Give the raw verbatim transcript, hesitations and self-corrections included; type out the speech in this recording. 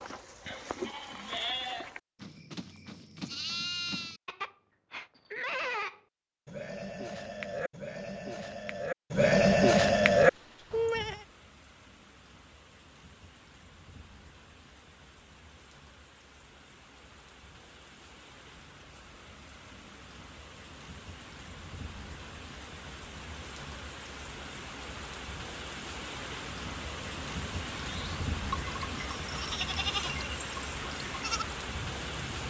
(no speech)